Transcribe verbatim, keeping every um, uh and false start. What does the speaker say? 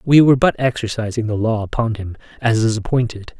We were but exercising the law upon him, as is appointed,